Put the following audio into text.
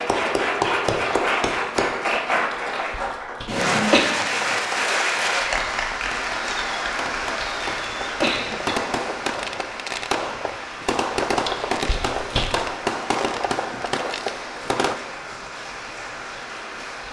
(no speech)